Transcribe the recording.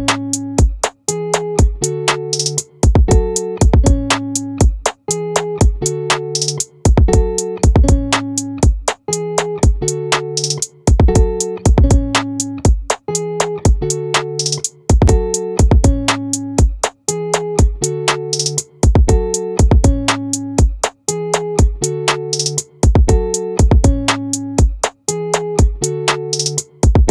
(no speech)